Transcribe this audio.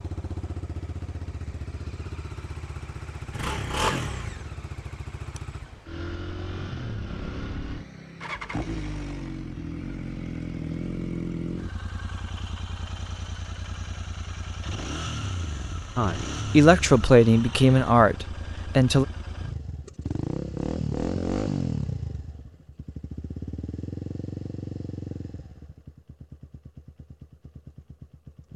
Electroplating became an art, and